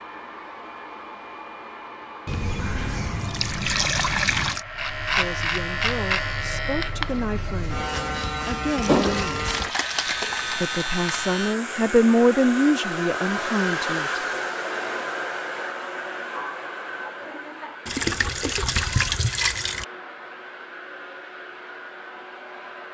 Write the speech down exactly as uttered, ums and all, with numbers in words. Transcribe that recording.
There's a young girl spoke to the knife friend, again on the night, but the past summer had been more than usually unkind to it.